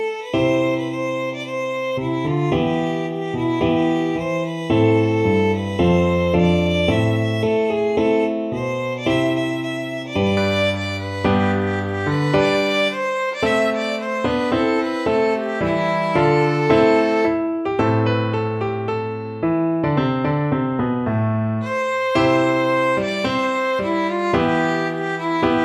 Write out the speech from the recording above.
(no speech)